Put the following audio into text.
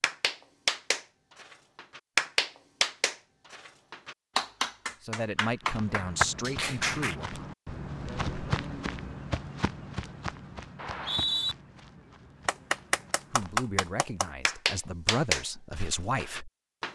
so that it might come down straight and true. Whom Bluebeard recognized as the brothers of his wife.